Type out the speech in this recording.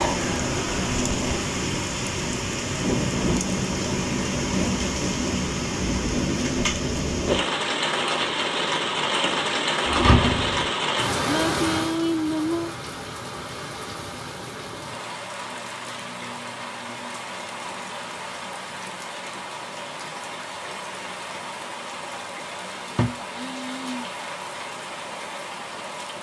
(no speech)